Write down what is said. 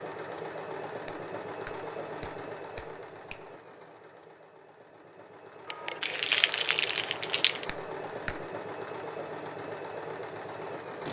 (no speech)